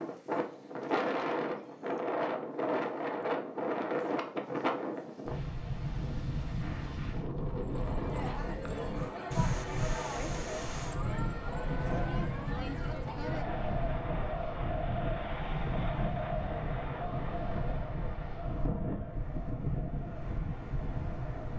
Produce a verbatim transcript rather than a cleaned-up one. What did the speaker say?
(no speech)